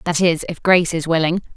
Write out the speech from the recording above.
That is, if Grace is willing.